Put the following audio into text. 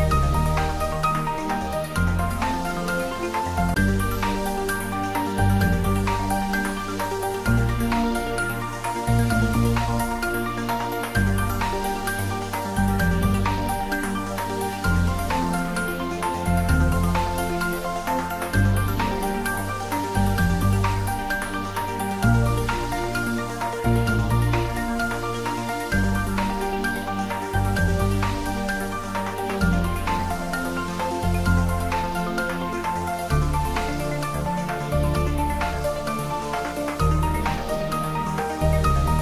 (no speech)